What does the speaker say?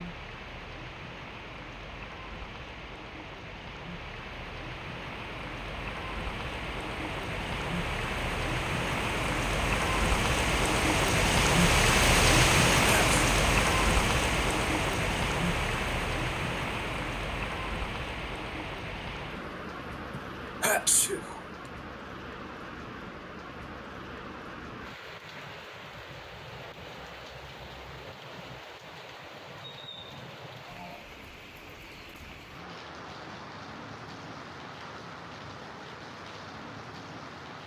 (no speech)